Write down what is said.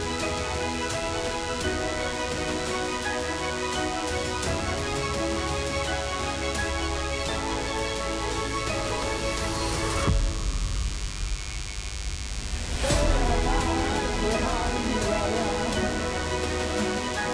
(no speech)